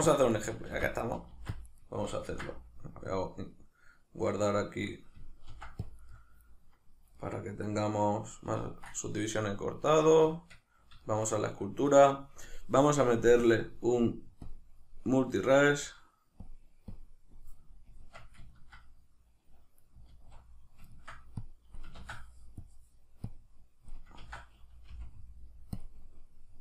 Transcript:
Vamos a hacer un ejemplo, ya que estamos, vamos a hacerlo. Voy a guardar aquí para que tengamos más subdivisión en cortado. Vamos a la escultura, vamos a meterle un multi-res.